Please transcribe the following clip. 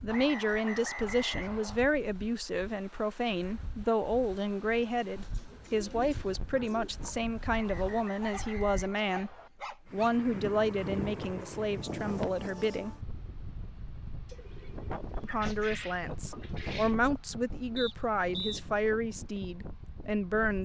The Major in disposition was very abusive and profane, though old and gray-headed. His wife was pretty much the same kind of a woman as he was a man, one who delighted in making the slaves tremble at her bidding. Ponderous lance, or mounts with eager pride his fiery steed, and burns